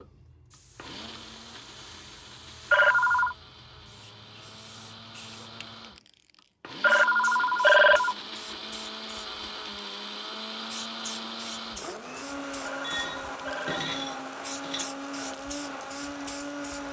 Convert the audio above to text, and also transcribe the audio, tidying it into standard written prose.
(no speech)